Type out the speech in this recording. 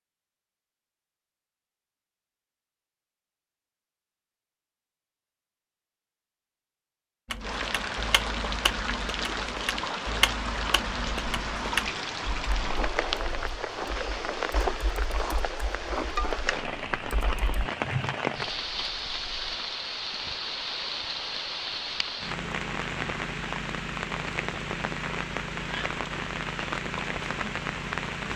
(no speech)